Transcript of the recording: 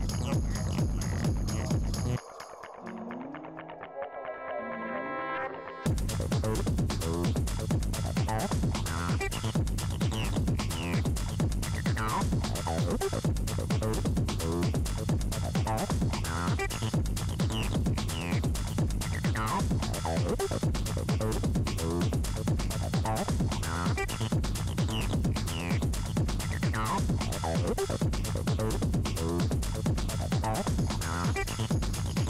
(no speech)